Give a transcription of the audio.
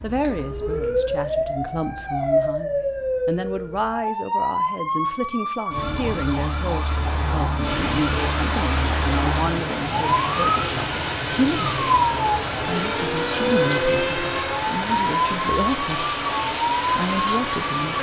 The various birds chattered in clumps along the highway, and then would rise over our heads in flitting flocks, steering their courses, while we seemed to accompany them in our wandering towards the bird shelter. You looked at us genuinely, Percy. Maybe you're simply awful. I interrupted him,